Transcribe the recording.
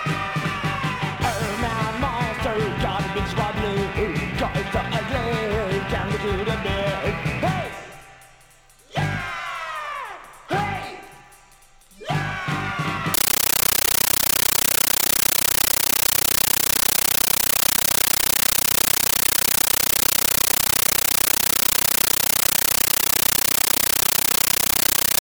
(no speech)